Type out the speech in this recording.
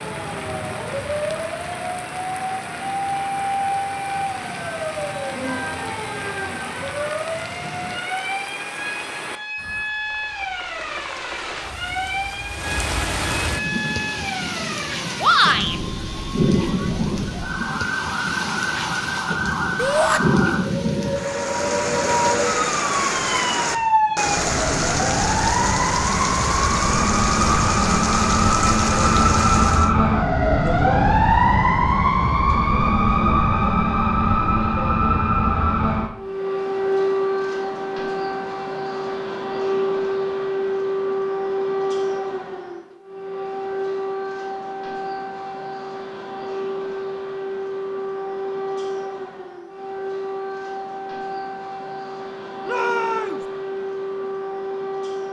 (no speech)